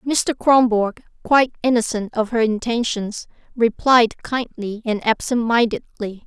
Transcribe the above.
Mr. Kronborg, quite innocent of her intentions, replied kindly and absent-mindedly,